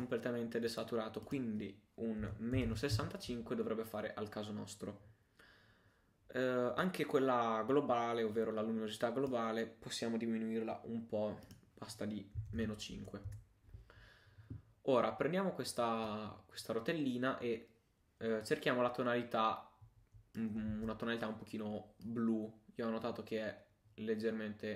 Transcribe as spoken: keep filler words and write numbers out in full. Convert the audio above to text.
completamente desaturato, quindi un meno sessantacinque dovrebbe fare al caso nostro. Eh, anche quella globale, ovvero la luminosità globale, possiamo diminuirla un po', basta di meno cinque. Ora prendiamo questa, questa rotellina e eh, cerchiamo la tonalità, una tonalità un pochino blu. Io ho notato che è leggermente